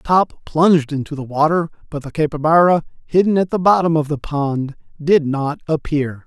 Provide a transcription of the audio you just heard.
Top plunged into the water, but the capybara, hidden at the bottom of the pond, did not appear.